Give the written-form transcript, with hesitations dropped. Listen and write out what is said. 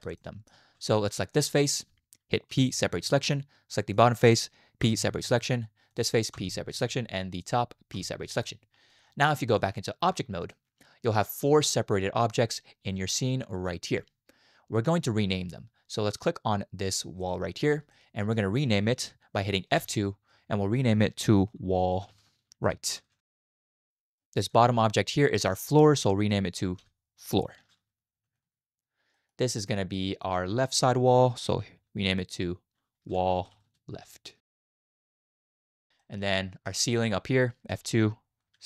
separate them. So let's select this face, hit P, separate selection, select the bottom face, P, separate selection, this face, P, separate selection, and the top, P, separate selection. Now, if you go back into object mode, you'll have 4 separated objects in your scene right here. We're going to rename them. So let's click on this wall right here, and we're going to rename it by hitting F2, and we'll rename it to wall right. This bottom object here is our floor, so we'll rename it to floor. This is going to be our left side wall, so rename it to wall left. And then our ceiling up here, F2,